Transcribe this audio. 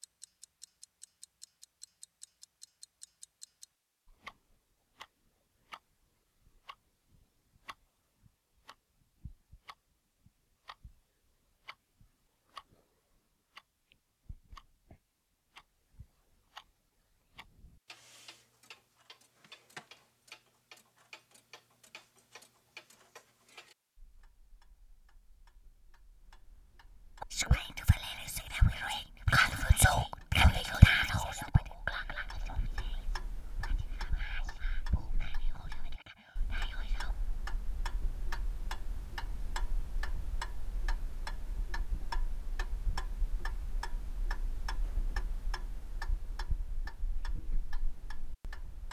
(no speech)